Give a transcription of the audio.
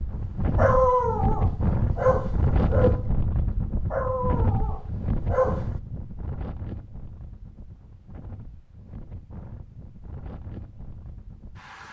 (no speech)